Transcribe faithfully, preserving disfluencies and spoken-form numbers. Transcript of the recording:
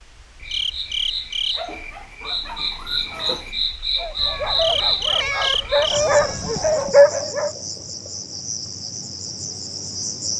(no speech)